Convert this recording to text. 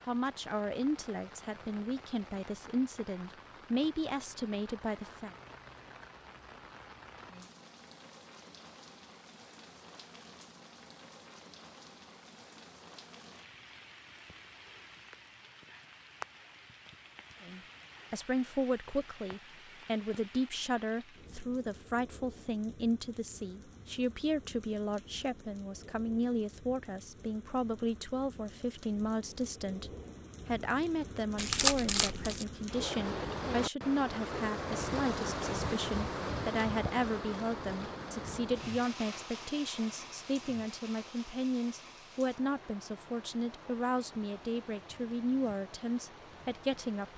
How much our intellects had been weakened by this incident may be estimated by the fact I sprang forward quickly, and with a deep shudder threw the frightful thing into the sea. She appeared to be a large ship, and was coming nearly athwart us, being probably 12 or 15 miles distant. Had I met them on shore in their present condition, I should not have had the slightest suspicion that I had ever beheld them. I succeeded beyond my expectations, sleeping until my companions, who had not been so fortunate, aroused me at daybreak to renew our attempts at getting up